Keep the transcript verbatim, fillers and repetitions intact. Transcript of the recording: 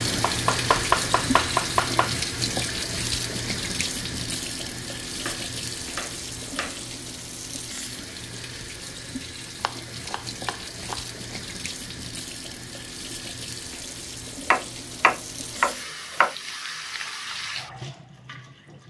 (no speech)